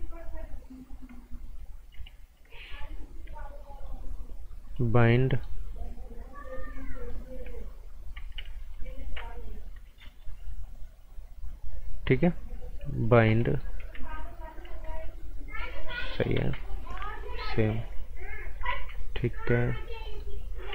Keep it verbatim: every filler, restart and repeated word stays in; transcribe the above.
bind ठीक है, bind सही है, सेम ठीक है।